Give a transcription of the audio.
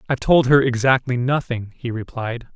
"I've told her exactly nothing," he replied.